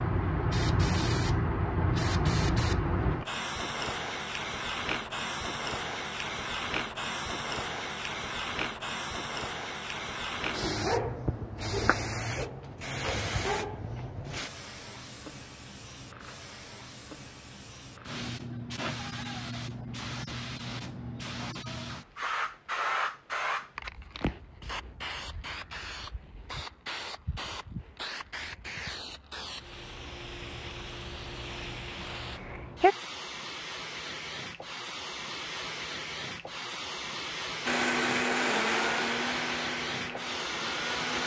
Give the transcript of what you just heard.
(no speech)